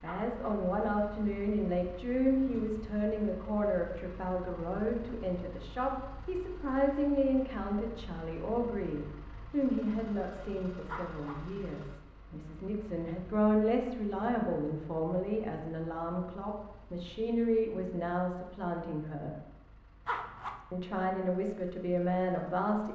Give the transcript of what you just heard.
as on one afternoon in late June he was turning the corner of Trafalgar Road to enter the shop, he surprisingly encountered Charlie Aubrey, whom he had not seen for several years. Mrs. Nixon had grown less reliable than formerly as an alarm clock. Machinery was now supplanting her. And trying in a whisper to be a man of vast